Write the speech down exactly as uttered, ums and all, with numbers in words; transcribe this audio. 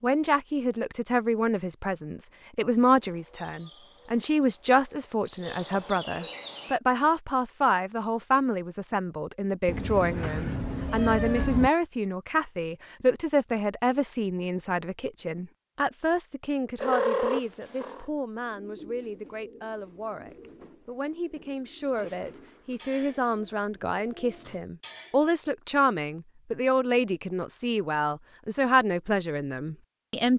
When Jackie had looked at every one of his presents, it was Marjorie's turn, and she was just as fortunate as her brother. But by half past five the whole family was assembled in the big drawing room, and neither Missus Merrithew nor Cathy looked as if they had ever seen the inside of a kitchen. At first the king could hardly believe that this poor man was really the great Earl of Warwick, but when he became sure of it, he threw his arms round Guy and kissed him. All this looked charming, but the old lady could not see well, and so had no pleasure in them. The